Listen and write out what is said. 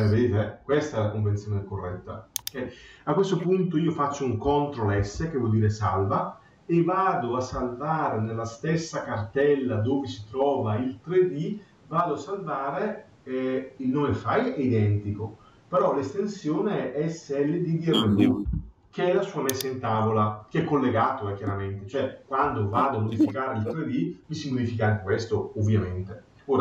Vedete? Questa è la convenzione corretta. Okay? A questo punto io faccio un CTRL S, che vuol dire salva, e vado a salvare nella stessa cartella dove si trova il 3D, vado a salvare il nome file è identico, però l'estensione è SLDDRV, che è la sua messa in tavola, che è collegato chiaramente, cioè quando vado a modificare il 3D mi si modifica anche questo, ovviamente.